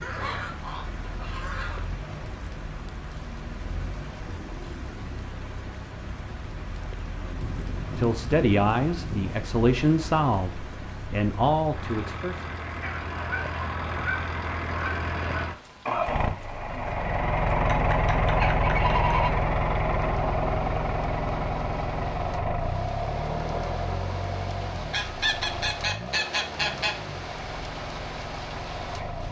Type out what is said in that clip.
Till steady eyes, the exhalation solved, and all to its first.